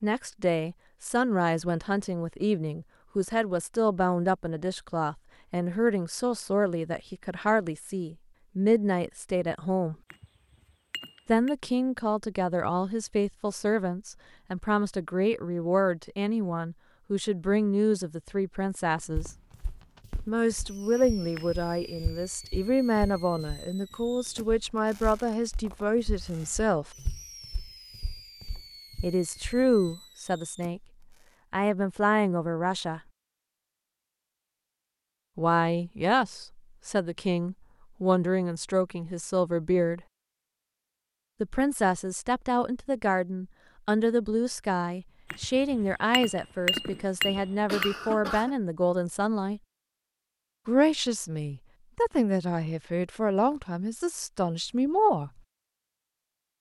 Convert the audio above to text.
Next day, Sunrise went hunting with Evening, whose head was still bound up in a dishcloth, and hurting so sorely that he could hardly see. Midnight stayed at home. Then the king called together all his faithful servants, and promised a great reward to anyone who should bring news of the 3 princesses. Most willingly would I enlist every man of honor in the cause to which my brother has devoted himself. It is true, said the snake. I have been flying over Russia. Why, yes, said the king, wondering and stroking his silver beard. The princesses stepped out into the garden under the blue sky, shading their eyes at first because they had never before been in the golden sunlight. Gracious me, nothing that I have heard for a long time has astonished me more.